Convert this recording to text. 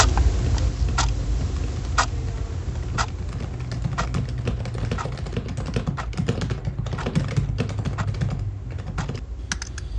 (no speech)